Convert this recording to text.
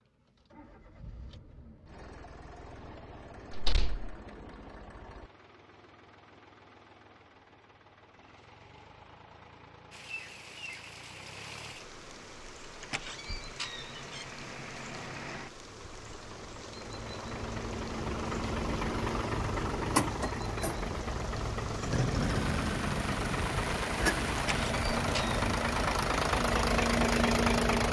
(no speech)